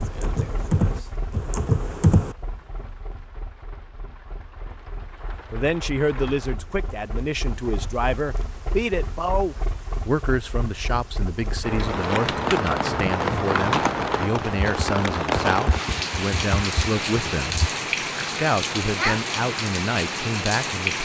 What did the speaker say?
Yeah, thank you for this. Then she heard the lizard's quick admonition to his driver, "Beat it, Bo." Workers from the shops in the big cities of the north could not stand before them. The open-air sons of the south went down the slope with them. Scouts who had been out in the night came back and reported